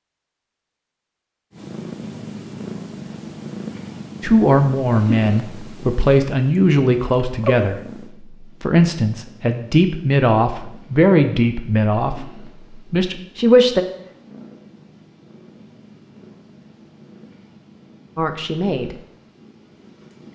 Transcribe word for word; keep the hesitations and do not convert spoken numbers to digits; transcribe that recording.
Two or more men were placed unusually close together. For instance, at deep mid-off, very deep mid-off, Mister She wished that mark she made.